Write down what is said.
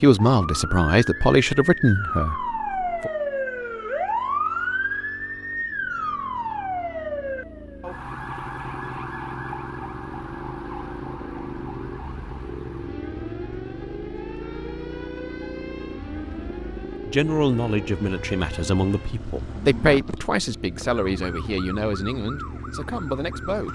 He was mildly surprised that Polly should have written her. General knowledge of military matters among the people. They paid twice as big salaries over here, you know, as in England, so come by the next boat.